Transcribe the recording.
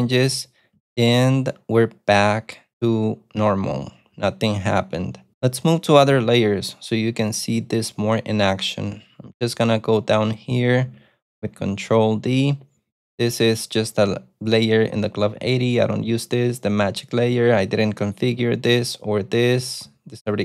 changes, and we're back to normal. Nothing happened. Let's move to other layers so you can see this more in action. I'm just gonna go down here with Control D. This is just a layer in the Glove 80. I don't use this. The magic layer, I didn't configure this or this. This already